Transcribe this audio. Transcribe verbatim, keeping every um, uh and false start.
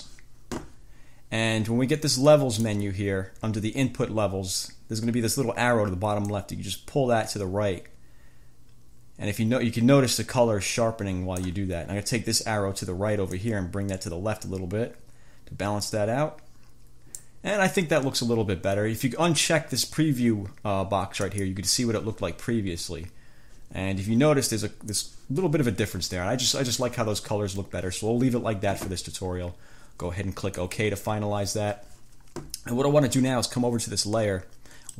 And when we get this levels menu here, under the input levels, there's going to be this little arrow to the bottom left. You can just pull that to the right. And if you know, you can notice the color sharpening while you do that. I'm going to take this arrow to the right over here and bring that to the left a little bit to balance that out. And I think that looks a little bit better. If you uncheck this preview uh, box right here, you can see what it looked like previously. And if you notice, there's a this little bit of a difference there. I just I just like how those colors look better, so we'll leave it like that for this tutorial. Go ahead and click OK to finalize that. And what I want to do now is come over to this layer.